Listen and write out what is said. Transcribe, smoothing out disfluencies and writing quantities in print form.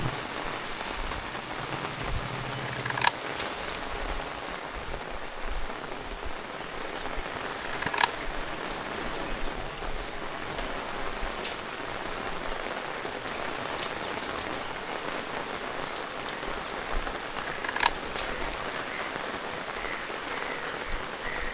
(no speech)